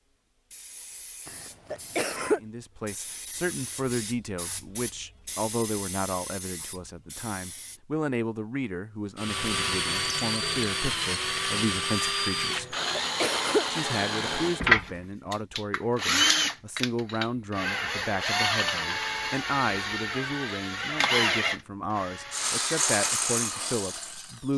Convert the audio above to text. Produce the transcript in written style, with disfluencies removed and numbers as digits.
In this place, certain further details, which, although they were not all evident to us at the time, will enable the reader, who is unacquainted with them, to form a clearer picture of these offensive creatures. She's had what appears to have been an auditory organ, a single round drum at the back of the head body, and eyes with a visual range not very different from ours, except that, according to Philip, blue